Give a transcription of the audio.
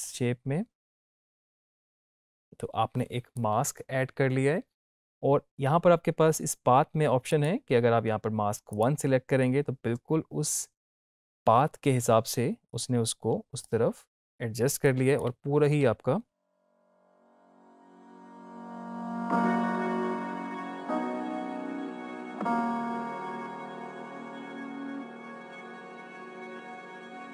Shape में। तो आपने एक मास्क ऐड कर लिया है और यहाँ पर आपके पास इस पाथ में ऑप्शन है कि अगर आप यहाँ पर मास्क 1 सिलेक्ट करेंगे तो बिल्कुल उस पाथ के हिसाब से उसने उसको उस तरफ एडजस्ट कर लिया है और पूरा ही आपका